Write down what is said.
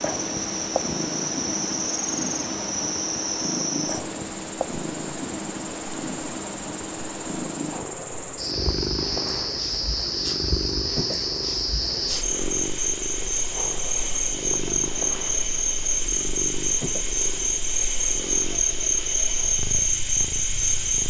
(no speech)